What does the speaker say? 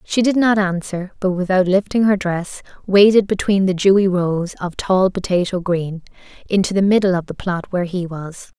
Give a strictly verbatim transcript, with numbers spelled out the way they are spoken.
She did not answer, but without lifting her dress, waded between the dewy rows of tall potato green into the middle of the plot where he was.